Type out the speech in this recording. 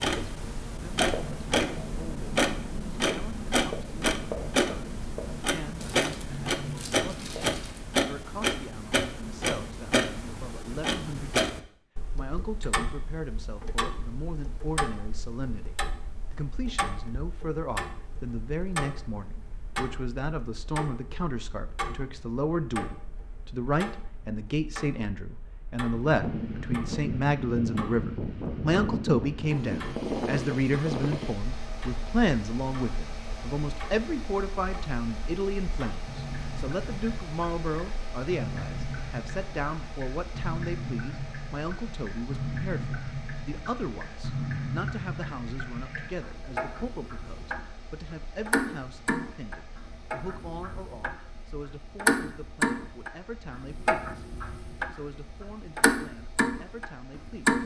Uncle Toby prepared himself for it with a more than ordinary solemnity. The completion was no further off than the very next morning, which was that of the storm of the counterscarp betwixt the lower Doul, to the right and the gate St. Andrew, and on the left between St. Magdalen's and the river. My Uncle Toby came down, as the reader has been informed, with plans along with him of almost every fortified town in Italy and Flanders. So let the Duke of Marlborough, or the allies, have set down before what town they pleased, my Uncle Toby was prepared for it. The other was, not to have the houses run up together, as the corporal proposed, but to have every house independent, to hook on or off, so as to form into the plan of whatever town they pleased.